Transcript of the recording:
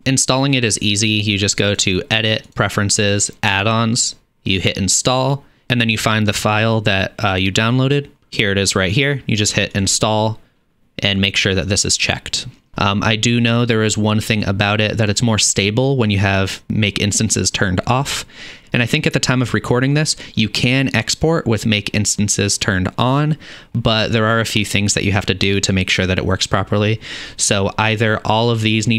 Installing it is easy. You just go to Edit, Preferences, Add-ons, you hit Install, and then you find the file that you downloaded. Here it is right here. You just hit Install and make sure that this is checked. I do know there is one thing about it, that it's more stable when you have make instances turned off. And I think at the time of recording this, you can export with make instances turned on, but there are a few things that you have to do to make sure that it works properly. So either all of these need